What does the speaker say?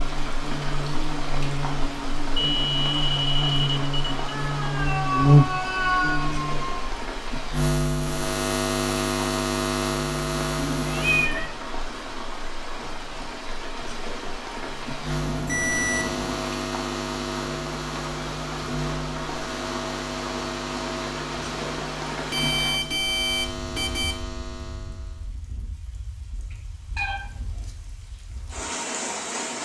(no speech)